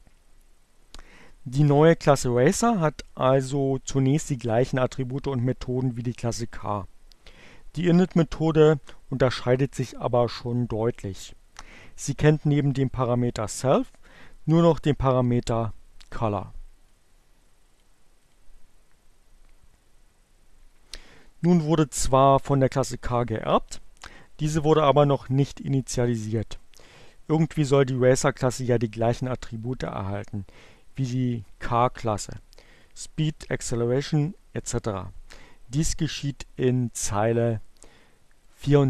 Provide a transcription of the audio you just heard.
Die neue Klasse Racer hat also zunächst die gleichen Attribute und Methoden wie die Klasse Car. Die Init-Methode unterscheidet sich aber schon deutlich. Sie kennt neben dem Parameter Self nur noch den Parameter Color. Nun wurde zwar von der Klasse Car geerbt, diese wurde aber noch nicht initialisiert. Irgendwie soll die Racer-Klasse ja die gleichen Attribute erhalten wie die Car-Klasse, Speed, Acceleration etc. Dies geschieht in Zeile 64.